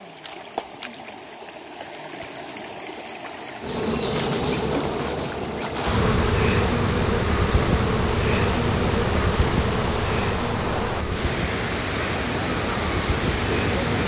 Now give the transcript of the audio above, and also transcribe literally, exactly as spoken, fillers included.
(no speech)